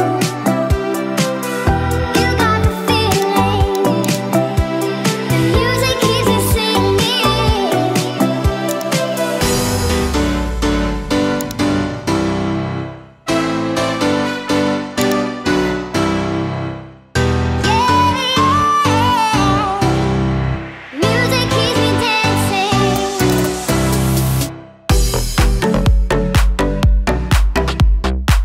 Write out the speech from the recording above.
(no speech)